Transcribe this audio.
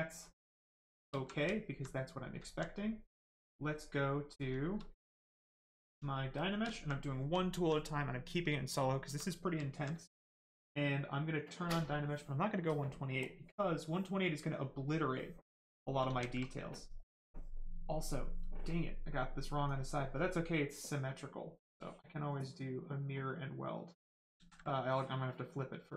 That's okay, because that's what I'm expecting. Let's go to my Dynamesh, and I'm doing one tool at a time, and I'm keeping it in solo because this is pretty intense. And I'm going to turn on Dynamesh, but I'm not going to go 128 because 128 is going to obliterate a lot of my details. Also, dang it, I got this wrong on the side, but that's okay, it's symmetrical. So I can always do a mirror and weld. I'm going to have to flip it first.